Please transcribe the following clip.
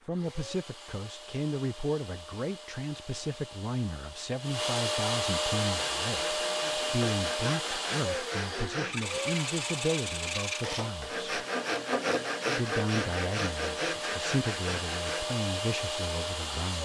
From the Pacific Coast came the report of a great trans-Pacific liner of 75,000 tons weight being black Earth in a position of invisibility above the clouds. It slid down diagonally, disintegrated and playing viciously over the ground.